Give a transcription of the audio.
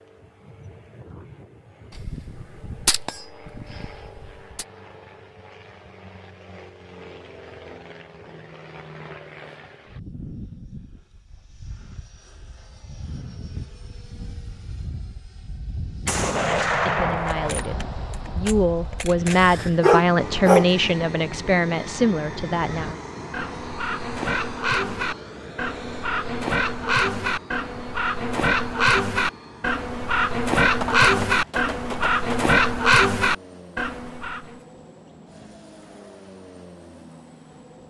Yule was mad from the violent termination of an experiment similar to that now.